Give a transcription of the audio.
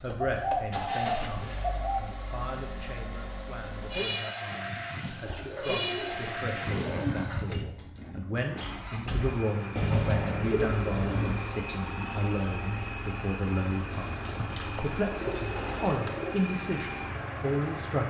Her breath came faint-hum, and a pile of chainmail swam between her arms as she crossed the threshold of that door, and went into the room where Henry Dunbar was sitting alone before the low fire. Perplexity, horror, indecision, all struck